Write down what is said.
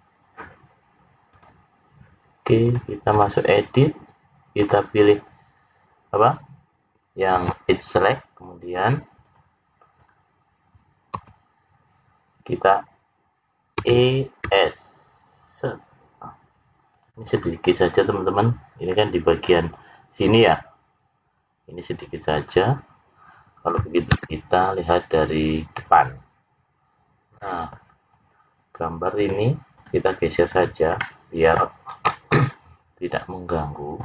Oke, kita masuk edit, kita pilih apa yang edge select, kemudian kita ES. Ini sedikit saja teman-teman, ini kan di bagian sini ya, ini sedikit saja. Kalau begitu kita lihat dari depan. Nah, gambar ini kita geser saja biar tidak mengganggu.